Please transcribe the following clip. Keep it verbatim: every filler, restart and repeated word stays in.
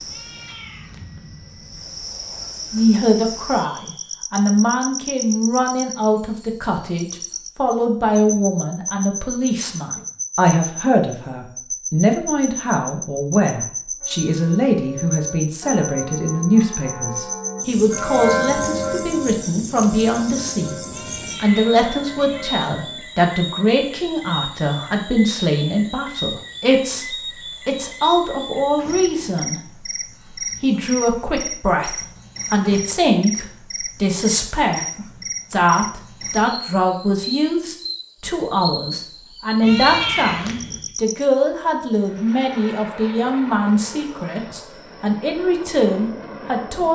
He heard a cry, and a man came running out of the cottage, followed by a woman and a policeman. "I have heard of her. Never mind how or where. She is a lady who has been celebrated in the newspapers." He would cause letters to be written from beyond the sea, and the letters would tell that the great King Arthur had been slain in battle. It's it's out of all reason. He drew a quick breath. And they think, they suspect, that that drug was used two hours, and in that time the girl had learned many of the young man's secrets, and in return had told